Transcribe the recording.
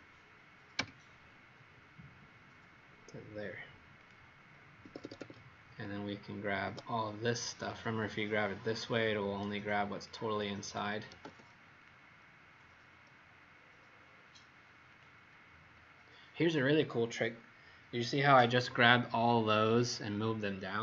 there. And then we can grab all of this stuff. Remember, if you grab it this way, it will only grab what's totally inside. Here's a really cool trick. You see how I just grabbed all those and moved them down?